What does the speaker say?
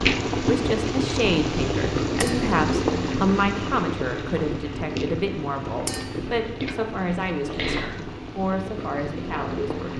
with just a shade thicker, and perhaps a micrometer could have detected a bit more bulk, but so far as I was concerned, or so far as the calories were